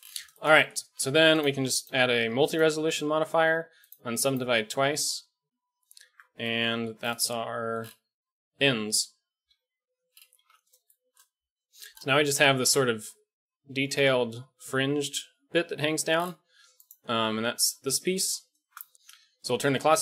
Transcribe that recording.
All right, so then we can just add a multi-resolution modifier on subdivide twice, and that's our ends. So now we just have this sort of detailed fringed bit that hangs down, and that's this piece. So we'll turn the class